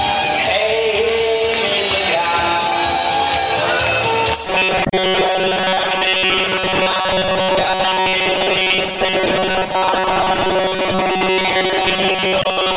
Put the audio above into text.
(no speech)